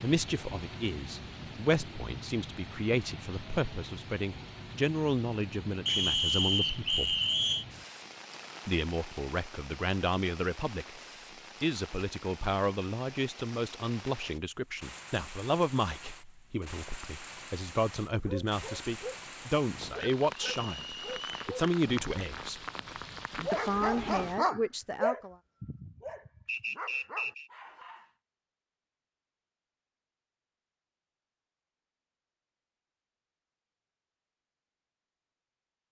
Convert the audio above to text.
The mischief of it is, West Point seems to be created for the purpose of spreading general knowledge of military matters among the people. The immortal wreck of the Grand Army of the Republic is a political power of the largest and most unblushing description. Now, for the love of Mike, he went on quickly, as his godson opened his mouth to speak, don't say what's shine. It's something you do to eggs. The fawn hair, which the alkali...